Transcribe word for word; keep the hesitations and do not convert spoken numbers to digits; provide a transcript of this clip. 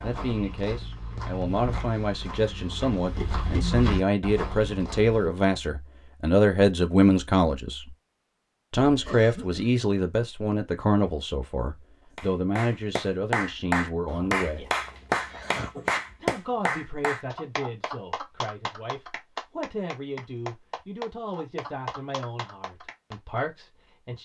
That being the case, I will modify my suggestion somewhat and send the idea to President Taylor of Vassar and other heads of women's colleges. Tom's Craft was easily the best one at the carnival so far, though the managers said other machines were on the way. Tell God we praise that you did so, cried his wife. Whatever you do, you do it always just after my own heart. In parks,